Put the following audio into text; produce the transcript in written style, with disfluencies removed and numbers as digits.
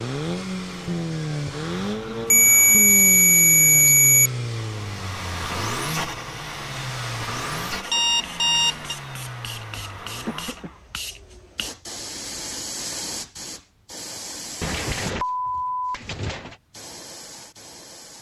(no speech)